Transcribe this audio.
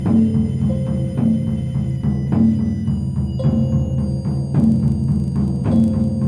(no speech)